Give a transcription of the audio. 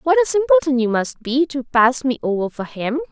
What a simpleton you must be to pass me over for him.